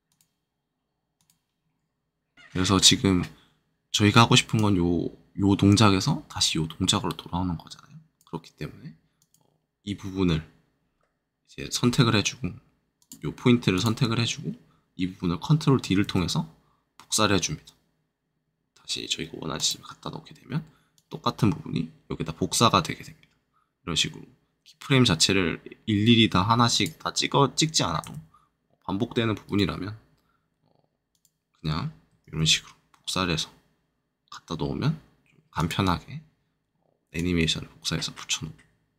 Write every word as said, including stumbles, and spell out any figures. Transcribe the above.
그래서 지금 저희가 하고 싶은 건 요, 요 동작에서 다시 요 동작으로 돌아오는 거잖아요. 그렇기 때문에 이 부분을 이제 선택을 해주고 요 포인트를 선택을 해주고 이 부분을 컨트롤 D를 통해서 복사를 해줍니다. 다시 저희가 원하는 지점에 갖다 놓게 되면 똑같은 부분이 여기다 복사가 되게 됩니다. 이런 식으로 키프레임 자체를 일일이 다 하나씩 다 찍어, 찍지 않아도 반복되는 부분이라면 그냥 이런 식으로 복사를 해서 갖다 놓으면 좀 간편하게 애니메이션을 복사해서 붙여놓고